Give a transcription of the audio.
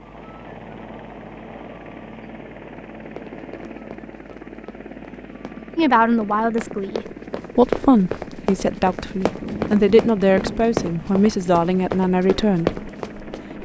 About in the wildest glee. What fun, he said doubtfully, and they did not dare expose him when Mrs. Darling and Nana returned.